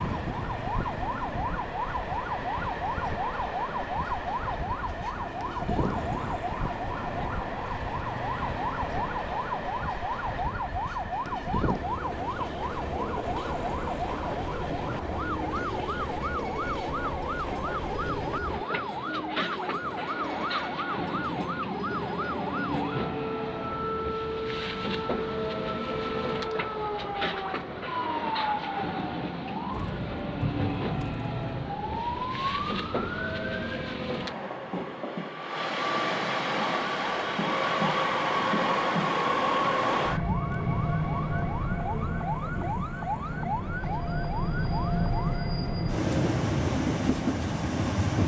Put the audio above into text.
(no speech)